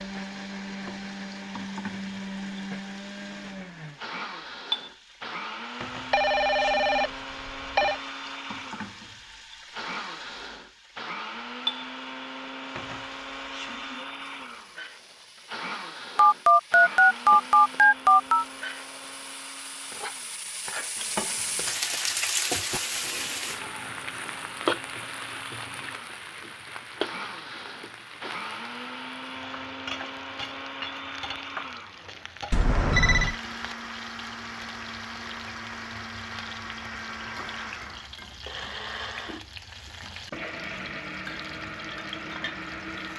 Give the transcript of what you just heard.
(no speech)